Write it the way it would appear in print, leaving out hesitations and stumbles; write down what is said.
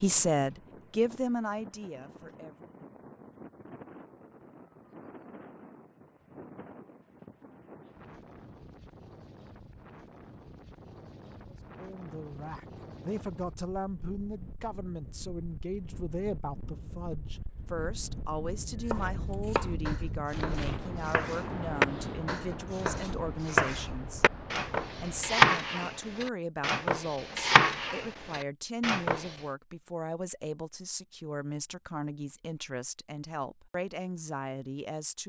He said, "Give them an idea for every..." On the rack. They forgot to lampoon the government, so engaged were they about the fudge. First, always to do my whole duty regarding making our work known to individuals and organizations. And second, not to worry about results. It required 10 years of work before I was able to secure Mr. Carnegie's interest and help. Great anxiety as to